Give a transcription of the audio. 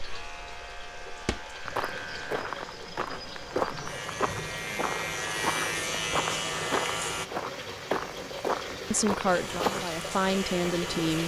Some cart drawn by a fine tandem team.